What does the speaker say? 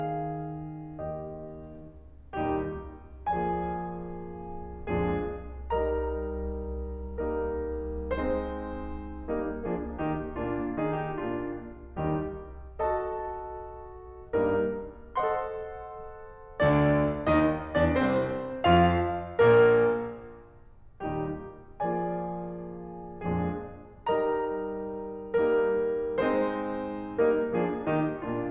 (no speech)